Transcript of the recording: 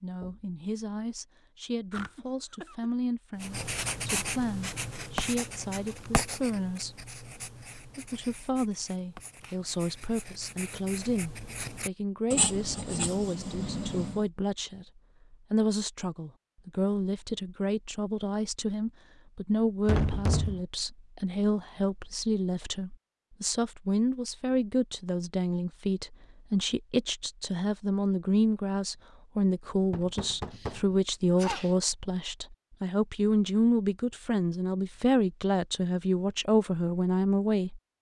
No, in his eyes, she had been false to family and friends, to the clan. She had sided with foreigners. What would her father say? Hale saw his purpose, and he closed in, taking great risk, as he always did, to avoid bloodshed. And there was a struggle. The girl lifted her great troubled eyes to him, but no word passed her lips, and Hale helplessly left her. The soft wind was very good to those dangling feet, and she itched to have them on the green grass or in the cool waters through which the old horse splashed. I hope you and June will be good friends, and I'll be very glad to have you watch over her when I am away.